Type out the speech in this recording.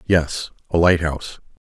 Yes, a lighthouse.